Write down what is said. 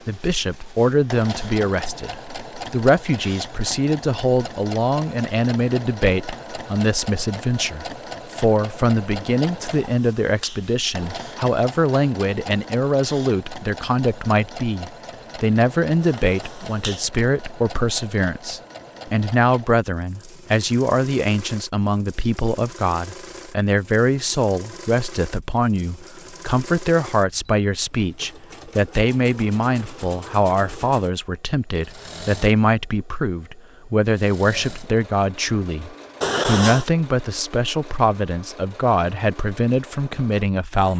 The bishop ordered them to be arrested. The refugees proceeded to hold a long and animated debate on this misadventure. For, from the beginning to the end of their expedition, however languid and irresolute their conduct might be, they never in debate wanted spirit or perseverance. And now, brethren, as you are the ancients among the people of God, and their very soul resteth upon you, comfort their hearts by your speech, that they may be mindful how our fathers were tempted, that they might be proved, whether they worshipped their God truly, whom nothing but the special providence of God had prevented from committing a foul